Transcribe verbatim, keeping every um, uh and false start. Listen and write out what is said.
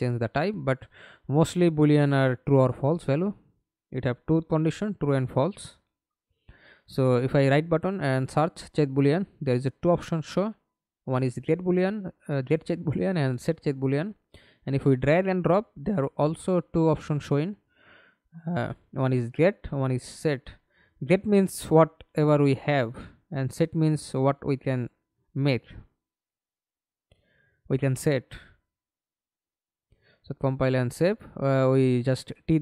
change the type, but mostly boolean are true or false value. It have two condition, true and false. So if I right button and search check boolean, there is a two options show. One is get boolean, uh, get check boolean and set check boolean. And if we drag and drop, there are also two options showing. Uh, one is get, one is set. Get means whatever we have, and set means what we can make, we can set. So compile and save. Uh, we just t